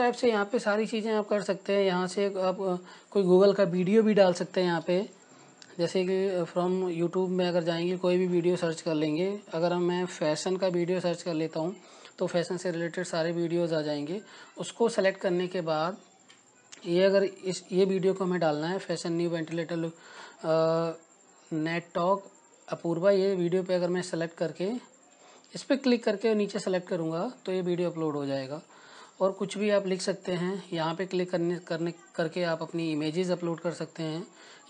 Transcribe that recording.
Type से यहाँ पे सारी चीज़ें आप कर सकते हैं। यहाँ से आप कोई गूगल का वीडियो भी डाल सकते हैं यहाँ पे, जैसे कि फ्रॉम यूट्यूब में अगर जाएंगे कोई भी वीडियो सर्च कर लेंगे। अगर मैं फैशन का वीडियो सर्च कर लेता हूँ तो फैशन से रिलेटेड सारे वीडियोज़ आ जाएंगे। उसको सेलेक्ट करने के बाद ये वीडियो को हमें डालना है, fashion new ventilator net talk Apoorva. ये वीडियो पे अगर मैं सेलेक्ट करके इस पर क्लिक करके नीचे सेलेक्ट करूँगा तो ये वीडियो अपलोड हो जाएगा। और कुछ भी आप लिख सकते हैं, यहाँ पे क्लिक करके आप अपनी इमेजेस अपलोड कर सकते हैं।